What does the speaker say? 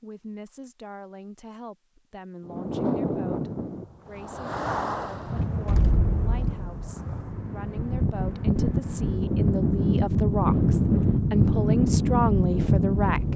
with Mrs. Darling to help them in launching their boat. Grace and her uncle put forth from the lighthouse, running their boat into the sea in the lee of the rocks, and pulling strongly for the wreck.